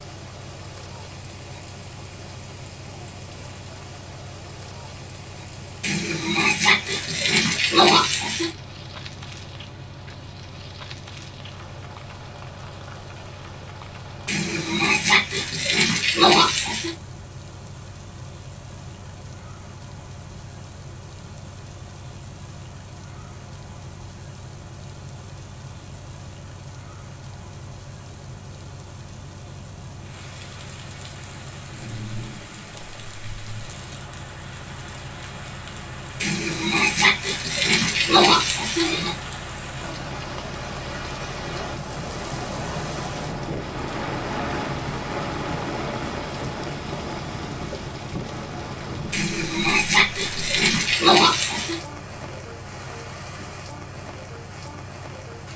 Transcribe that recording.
(no speech)